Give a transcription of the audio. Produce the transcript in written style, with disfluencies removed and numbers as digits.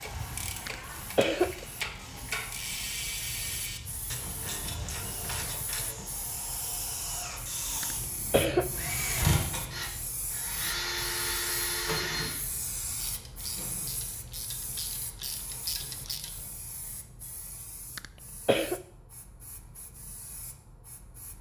(no speech)